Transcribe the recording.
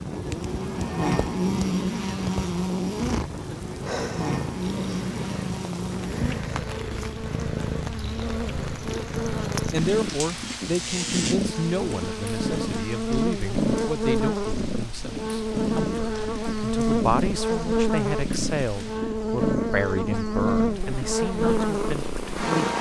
And therefore, they can convince no one of the necessity of believing what they don't believe themselves. Until the bodies from which they had exhaled were buried and burned, and they seem not to have been particularly